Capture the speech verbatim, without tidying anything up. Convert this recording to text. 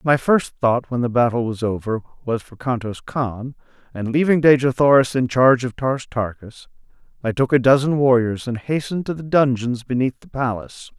My first thought when the battle was over was for Kantos Khan, and leaving Dejah Thoris in charge of Tars Tarkas, I took a dozen warriors and hastened to the dungeons beneath the palace.